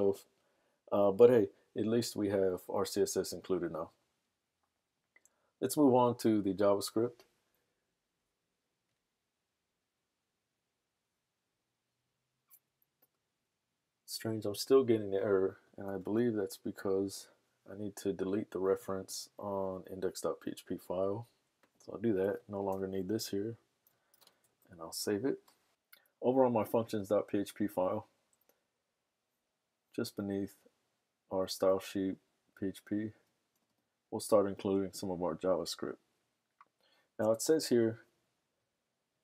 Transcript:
But hey, at least we have our CSS included now. Let's move on to the JavaScript. Strange, I'm still getting the error, and I believe that's because I need to delete the reference on index.php file. So I'll do that. No longer need this here, and I'll save it. Over on my functions.php file, just beneath our style sheet PHP, we'll start including some of our JavaScript. Now it says here